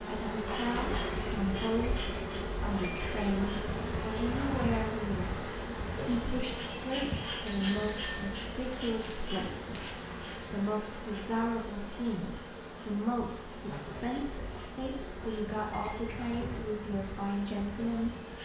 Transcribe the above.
at the town on boat, on the train, or anywhere we went. He pushed straight for the most conspicuous place, the most desirable thing, the most expensive. Hey, will you get off the train with your fine gentleman?